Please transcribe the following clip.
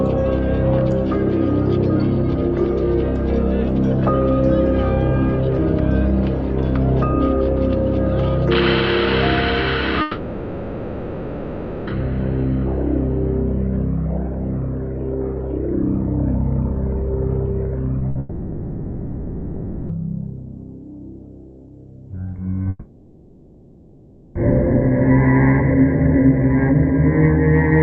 (no speech)